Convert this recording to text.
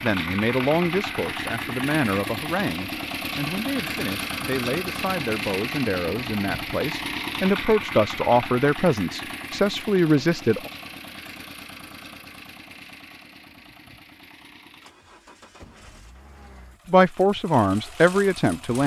Then they made a long discourse after the manner of a harangue, and when they had finished, they laid aside their bows and arrows in that place, and approached us to offer their presents, successfully resisted. By force of arms, every attempt to land